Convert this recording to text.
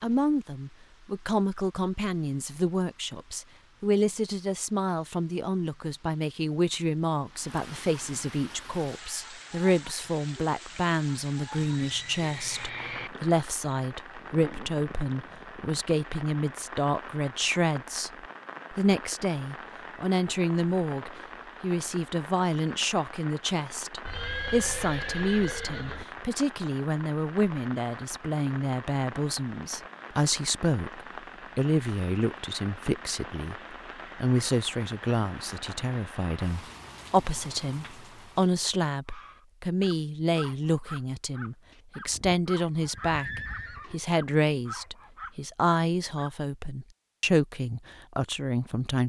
Among them were comical companions of the workshops, who elicited a smile from the onlookers by making witty remarks about the faces of each corpse. The ribs formed black bands on the greenish chest. The left side, ripped open, was gaping amidst dark red shreds. The next day, on entering the morgue, he received a violent shock in the chest. This sight amused him, particularly when there were women there displaying their bare bosoms. As he spoke, Olivier looked at him fixedly, and with so straight a glance that he terrified him. Opposite him, on a slab, Camille lay looking at him, extended on his back, his head raised, his eyes half open, choking, uttering from time